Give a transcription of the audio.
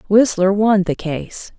Whistler won the case.